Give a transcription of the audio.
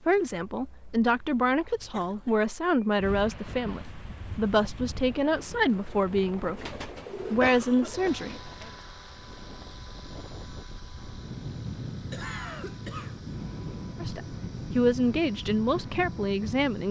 For example, in Dr. Barnicot's hall, where a sound might arouse the family, the bust was taken outside before being broken, whereas in the surgery... He was engaged in most carefully examining